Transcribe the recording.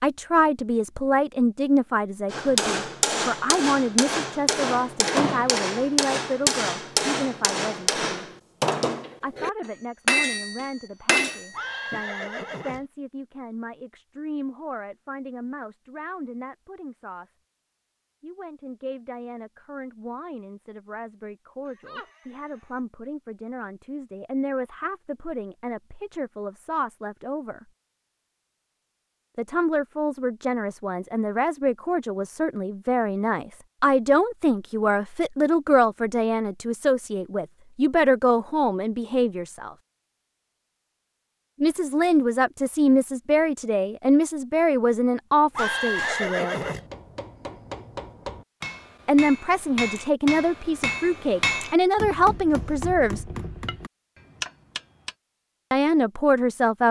I tried to be as polite and dignified as I could be, for I wanted Mrs. Chester Ross to think I was a ladylike little girl, even if I wasn't to be. I thought of it next morning and ran to the pantry. Diana, fancy if you can my extreme horror at finding a mouse drowned in that pudding sauce. You went and gave Diana currant wine instead of raspberry cordial. We had a plum pudding for dinner on Tuesday, and there was half the pudding and a pitcher full of sauce left over. The tumblerfuls were generous ones, and the raspberry cordial was certainly very nice. I don't think you are a fit little girl for Diana to associate with. You better go home and behave yourself. Mrs. Lynde was up to see Mrs. Barry today, and Mrs. Barry was in an awful state, she wailed. And then pressing her to take another piece of fruitcake and another helping of preserves. Diana poured herself out